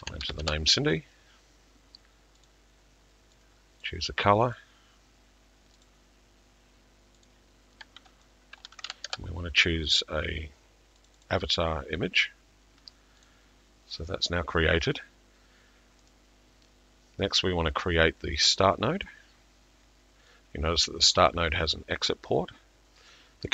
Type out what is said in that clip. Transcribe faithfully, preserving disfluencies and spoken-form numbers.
I'll enter the name Cindy. Choose a colour. We want to choose a avatar image. So that's now created. Next we want to create the start node. You notice that the start node has an exit port.